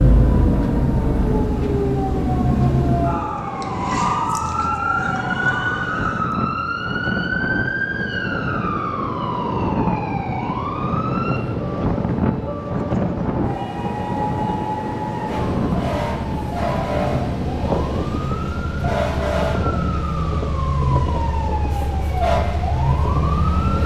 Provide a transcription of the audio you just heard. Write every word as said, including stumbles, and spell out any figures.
(no speech)